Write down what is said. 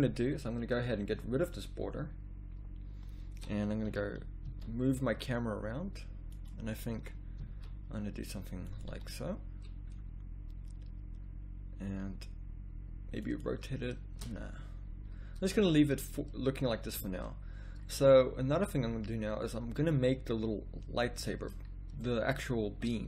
I'm going to go ahead and get rid of this border, and I'm going to go move my camera around, and I think I'm going to do something like so, and maybe rotate it. Nah, I'm just going to leave it looking like this for now. So another thing I'm going to do now is I'm going to make the little lightsaber, the actual beam,